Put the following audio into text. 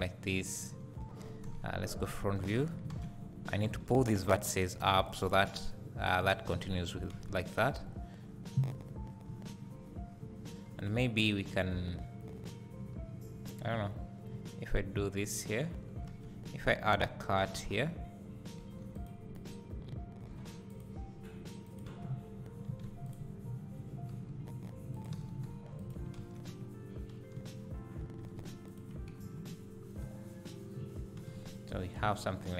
like this. Let's go front view. I need to pull these vertices up so that that continues with like that, and maybe we can, I don't know, if I do this here, if I add a cut here, so we have something